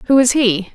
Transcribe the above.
Who is he?